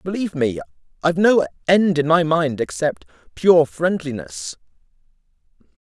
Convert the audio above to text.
Believe me, I've no end in my mind except pure friendliness.